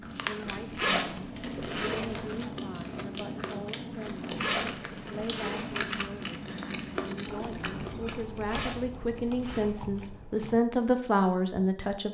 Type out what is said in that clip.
The light falls, giving a green tile but cold Fenway lay back luxuriously, enjoying, with his rapidly quickening senses, the scent of the flowers and the touch of